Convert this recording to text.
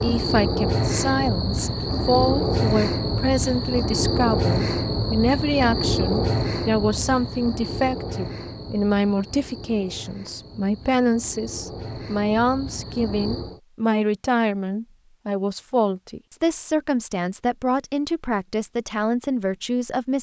If I kept silence, faults were presently discovered. In every action there was something defective in my mortifications, my penances, my almsgiving, my retirement. I was faulty. This circumstance that brought into practice the talents and virtues of Mrs.